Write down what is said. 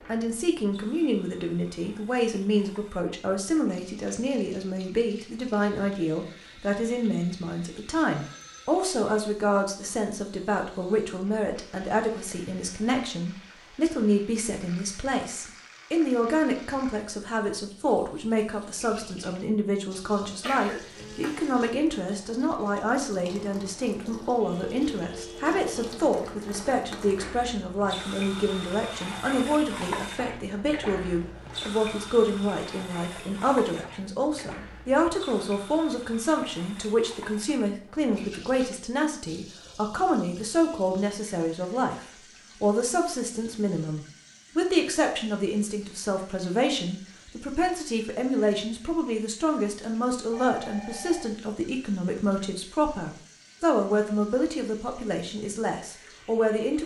and in seeking communion with the divinity, the ways and means of approach are assimilated as nearly as may be to the divine ideal that is in men's minds at the time. Also, as regards the sense of devout or ritual merit and adequacy in this connection, little need be said in this place. In the organic complex of habits of thought which make up the substance of an individual's conscious life, the economic interest does not lie isolated and distinct from all other interests. Habits of thought with respect to the expression of life in any given direction unavoidably affect the habitual view of what is good and right in life in other directions also. The articles or forms of consumption to which the consumer clings with the greatest tenacity are commonly the so-called necessaries of life, or the subsistence minimum. With the exception of the instinct of self-preservation, the propensity for emulation is probably the strongest and most alert and persistent of the economic motives proper, though where the mobility of the population is less, or where the